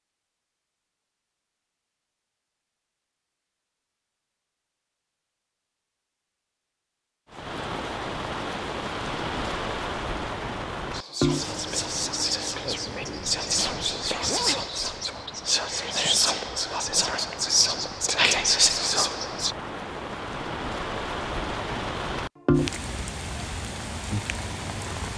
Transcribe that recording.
(no speech)